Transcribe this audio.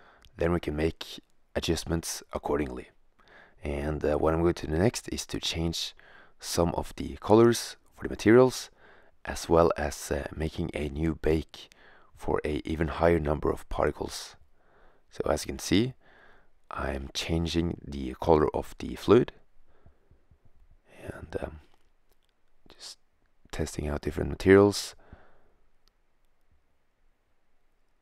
then we can make adjustments accordingly. And what I'm going to do next is to change some of the colors for the materials, as well as making a new bake for an even higher number of particles. So as you can see, I'm changing the color of the fluid and just testing out different materials.